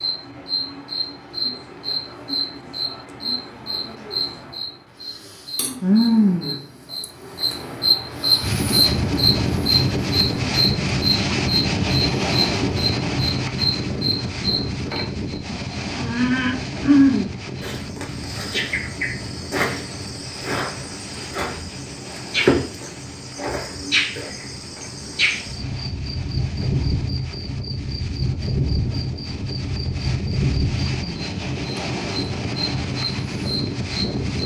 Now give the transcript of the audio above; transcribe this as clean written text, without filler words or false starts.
(no speech)